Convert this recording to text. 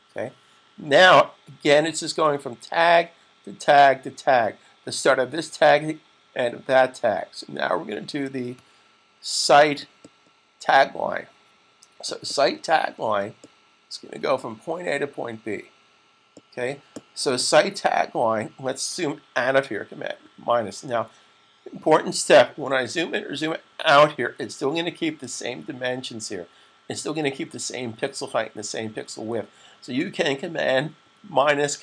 Okay. Now, again, it's just going from tag to tag to tag. The start of this tag and of that tag. So now we're going to do the site tagline. So site tagline is going to go from point A to point B. Okay. So site tagline, let's zoom out of here, Command minus. Now, important step, when I zoom in or zoom out here, it's still going to keep the same dimensions here. It's still going to keep the same pixel height and the same pixel width. So you can Command minus